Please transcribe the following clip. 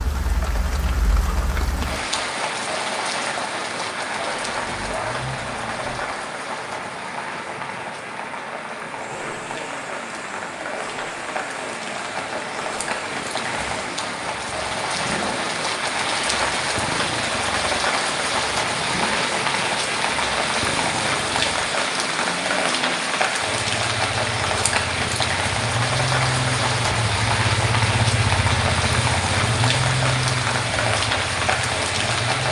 (no speech)